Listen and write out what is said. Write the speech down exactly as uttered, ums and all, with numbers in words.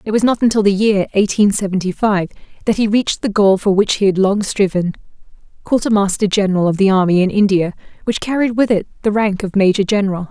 It was not until the year eighteen seventy-five that he reached the goal for which he had long striven, Quartermaster General of the Army in India, which carried with it the rank of Major General.